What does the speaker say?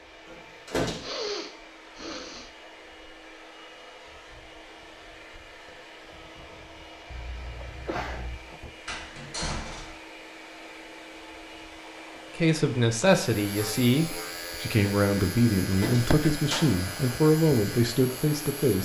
Case of necessity, you see. She came round obediently and took his machine, and for a moment they stood face to face